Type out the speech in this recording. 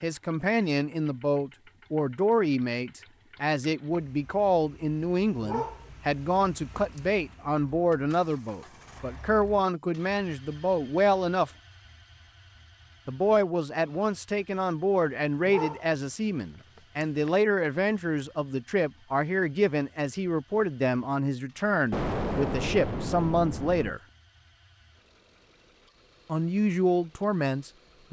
his companion in the boat, or dory mate, as it would be called in New England, had gone to cut bait on board another boat, but Kirwan could manage the boat well enough. The boy was at once taken on board and rated as a seaman, and the later adventures of the trip are here given as he reported them on his return with the ship some months later. Unusual torments